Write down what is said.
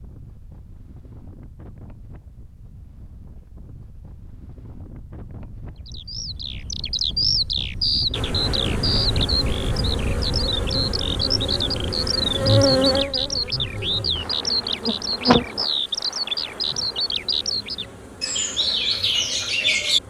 (no speech)